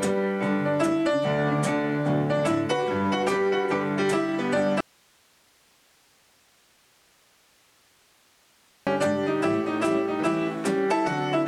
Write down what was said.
(no speech)